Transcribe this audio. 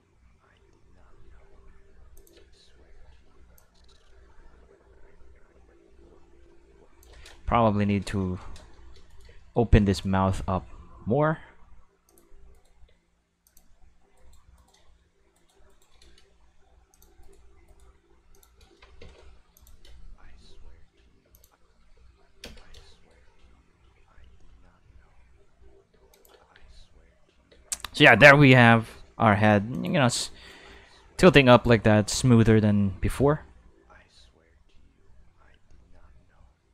I'm not going to swear to you. Probably need to open this mouth up more. So yeah, there we have our head, you know, it's tilting up like that, smoother than before.